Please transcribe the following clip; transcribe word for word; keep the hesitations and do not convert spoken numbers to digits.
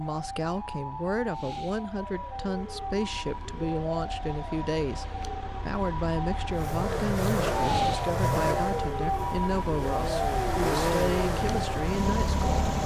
Moscow came word of a one hundred ton spaceship to be launched in a few days, powered by a mixture of vodka and orange juice discovered by a bartender in Novorossiysk, who was studying chemistry in night school.